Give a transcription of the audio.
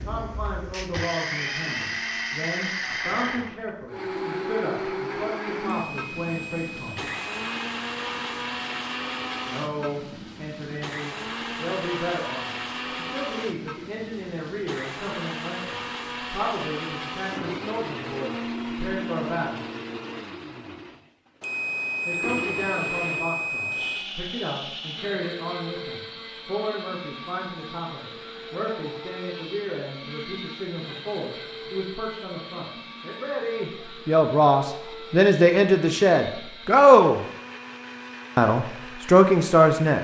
Tom climbed over the wall to his hand. Then, bouncing carefully, he stood up and suddenly toppled a swaying freight car. No, answered Andy. They'll be better off. He still believed that the engine in their rear accompanied Lincoln. Probably it was the captain's soldiers' voice, prepared for a battle. They crumpled down upon the boxcar, picked it up, and carried it on with them. Fuller and Murphy climbed to the top of it. Murphy, standing at the rear end to repeat the signal to Fuller, who was perched on the front. "Get ready!" yelled Ross. Then as they entered the shed, "Go!" Stroking Starr's neck.